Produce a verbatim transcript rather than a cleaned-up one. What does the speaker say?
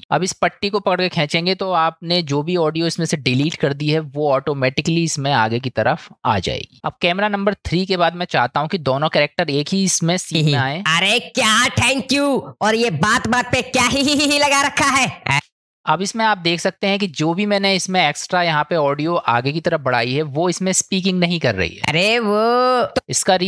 अब इस पट्टी को पकड़ के खींचेंगे तो आपने जो भी ऑडियो इसमें से डिलीट कर दी है वो ऑटोमेटिकली इसमें आगे की तरफ आ जाएगी। अब कैमरा नंबर थ्री के बाद मैं चाहता हूँ कि दोनों कैरेक्टर एक ही इसमें सीन में आए। अरे क्या थैंक यू, और ये बात बात पे क्या ही, ही, ही लगा रखा है। अब इसमें आप देख सकते हैं कि जो भी मैंने इसमें एक्स्ट्रा यहाँ पे ऑडियो आगे की तरफ बढ़ाई है वो इसमें स्पीकिंग नहीं कर रही है। अरे वो तो इसका